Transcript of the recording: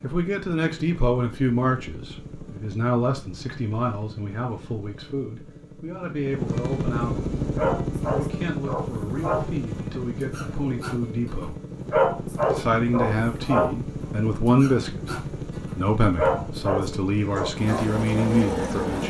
If we get to the next depot in a few marches, it is now less than 60 miles and we have a full week's food, we ought to be able to open out. We can't look for a real feed until we get to the Pony Food Depot. Deciding to have tea, and with one biscuit, no pemmican, so as to leave our scanty remaining meal for each